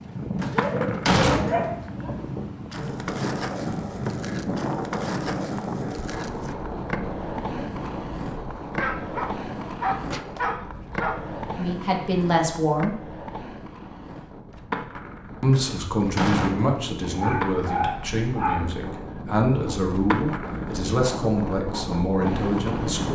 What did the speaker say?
Had been less warm. Has contributed much that is noteworthy to chamber music, and as a rule, it is less complex and more intelligently scored.